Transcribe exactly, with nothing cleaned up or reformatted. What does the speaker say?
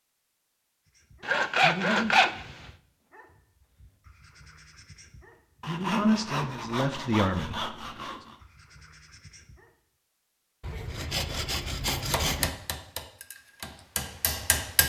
Honeston has left the army.